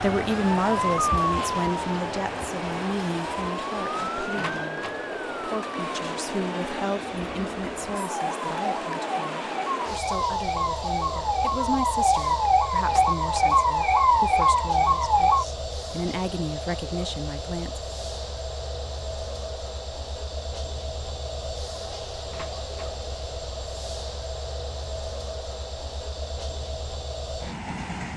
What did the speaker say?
There were even marvelous moments when, from the depths of my meaning-informed heart, I pitied them, poor creatures who, withheld from the infinite sources that I accounted for, were still utterly within their depth. It was my sister, perhaps the more sensitive, who first realized this. In an agony of recognition, I glanced.